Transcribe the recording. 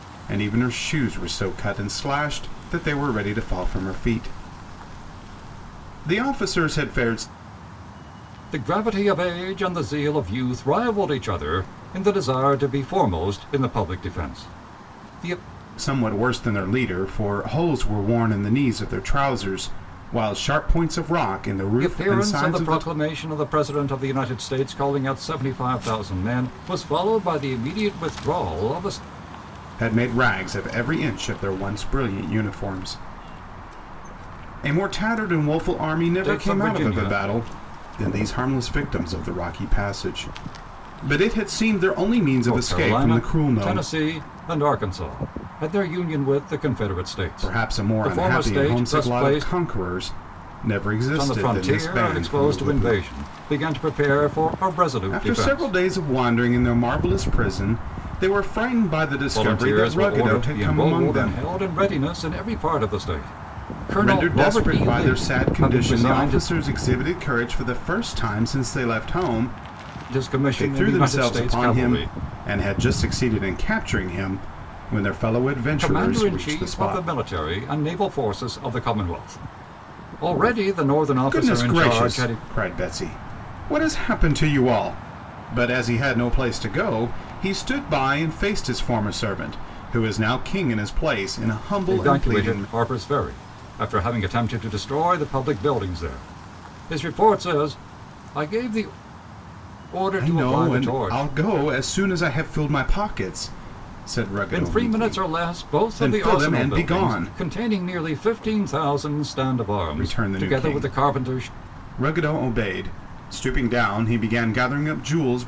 and even her shoes were so cut and slashed that they were ready to fall from her feet. The officers had fared... The gravity of age and the zeal of youth rivaled each other in the desire to be foremost in the public defense. Somewhat worse than their leader, for holes were worn in the knees of their trousers, while sharp points of rock in the roof and sides of the proclamation of the President of the United States calling out 75,000 men was followed by the immediate withdrawal of had made rags of every inch of their once brilliant uniforms. A more tattered and woeful army never came out of a battle than these harmless victims of the rocky passage. But it had seemed their only means of escape from the cruel known. Tennessee and Arkansas had their union with the Confederate States. Perhaps a more unhappy and homesick lot of conquerors never existed on the frontier and exposed to invasion, began to prepare for a resolute defense. After several days of wandering in their marvelous prison, they were frightened by the discovery that Rugged Oak had come among them. Held in readiness in every part of the state. Rendered desperate by their sad condition, the officers exhibited courage for the first time since they left home. They threw themselves upon him and had just succeeded in capturing him when their fellow adventurers reached the spot. Of the military and naval forces of the Commonwealth. Already the northern officer in charge had... cried Betsy. What has happened to you all? But as he had no place to go, he stood by and faced his former servant, who is now king in his place, in a humble and pleading... Harper's Ferry, after having attempted to destroy the public buildings there. His report says, I gave the order to apply the torch. I'll go as soon as I have filled my pockets, said Rugged. In 3 minutes or less, both of the arsenal buildings, containing nearly 15,000 stand of arms, together with the carpenters. Rugged obeyed. Stooping down, he began gathering up jewels